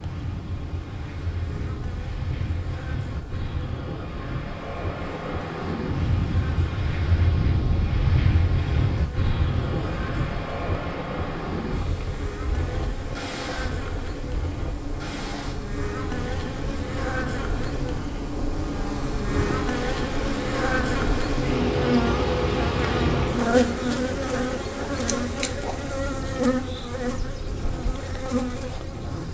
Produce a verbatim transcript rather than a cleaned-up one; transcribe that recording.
(no speech)